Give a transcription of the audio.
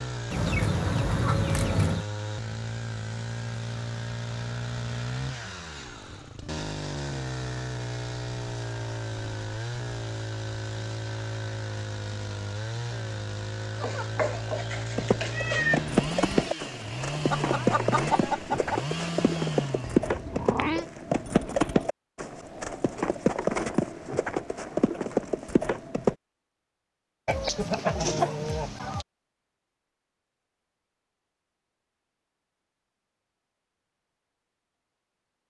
(no speech)